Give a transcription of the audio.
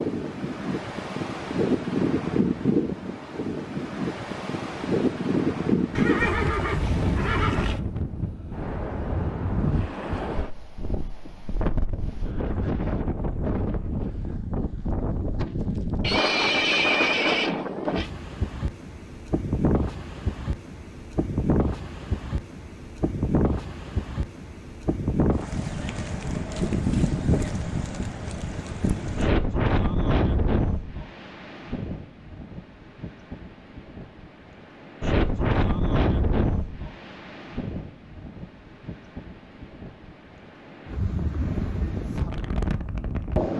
(no speech)